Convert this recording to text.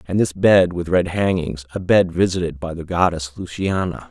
and this bed with red hangings, a bed visited by the goddess Luciana.